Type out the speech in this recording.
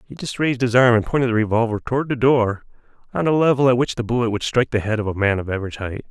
He just raised his arm and pointed the revolver toward the door, on a level at which the bullet would strike the head of a man of average height.